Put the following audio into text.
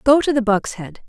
Go to the Buck's Head.